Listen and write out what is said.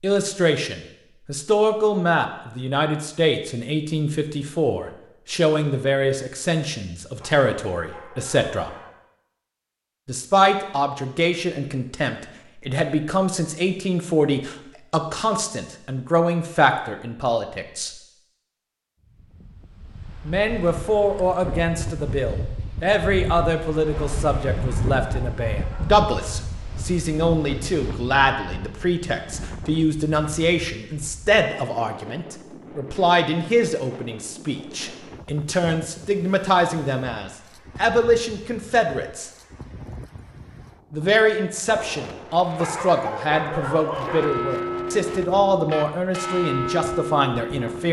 Illustration: historical map of the United States in 1854, showing the various extensions of territory, etc. Despite objurgation and contempt, it had become since 1840 a constant and growing factor in politics. Men were for or against the bill. Every other political subject was left in abeyance. Douglas, seizing only too gladly the pretext to use denunciation instead of argument, replied in his opening speech, in turn stigmatizing them as abolition Confederates. The very inception of the struggle had provoked bitter words, insisted all the more earnestly in justifying their interference